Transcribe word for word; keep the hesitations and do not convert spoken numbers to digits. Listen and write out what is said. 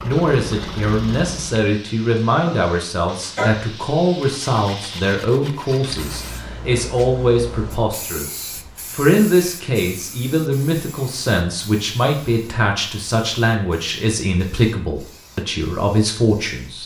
Nor is it here necessary to remind ourselves that to call results their own causes is always preposterous. For in this case, even the mythical sense which might be attached to such language is inapplicable to the nature of his fortunes.